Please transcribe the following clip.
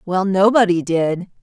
Well, nobody did.